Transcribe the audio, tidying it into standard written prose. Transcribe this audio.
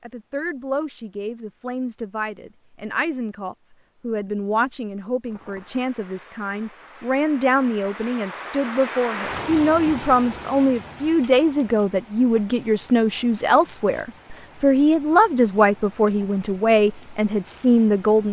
At the third blow she gave, the flames divided, and Eisenkopf, who had been watching and hoping for a chance of this kind, ran down the opening and stood before her. "You know you promised only a few days ago that you would get your snowshoes elsewhere," for he had loved his wife before he went away and had seen the golden